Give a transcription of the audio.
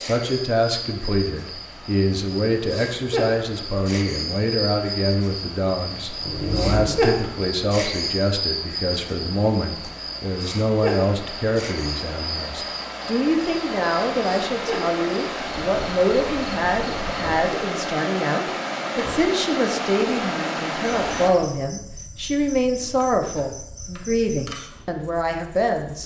Such a task completed, he is away to exercise his pony and later out again with the dogs. The last typically self-suggested because for the moment there is no one else to care for these animals. Do you think now that I should tell you what motive he had in starting out? But since she must stay behind and cannot follow him, she remains sorrowful and grieving, and where I have been